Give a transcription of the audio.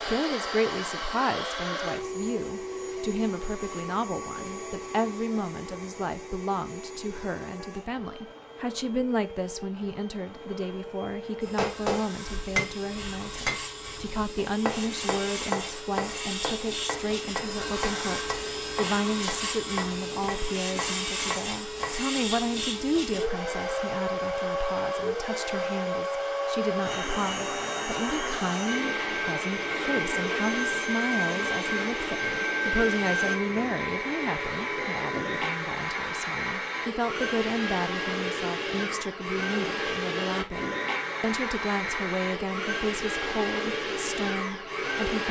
Pierre was greatly surprised by his wife's view, to him a perfectly novel one, that every moment of his life belonged to her and to the family. Had she been like this when he entered the day before, he could not for a moment have failed to recognize her. He caught the unfinished word in its flight and took it straight into her open heart, divining the secret meaning of all Pierre's mental travail. "Tell me what I am to do, dear princess," he added after a pause, and he touched her hand as she did not reply. "But what a kind, pleasant face, and how he smiles as he looks at me! Supposing I suddenly marry, it may happen," he added with an involuntary smile. He felt the good and bad within himself inextricably mingled and overlapping. He ventured to glance her way again. Her face was cold, stern, and he